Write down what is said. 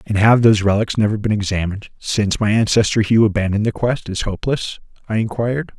And have those relics never been examined, since my ancestor Hugh abandoned the quest as hopeless? I inquired.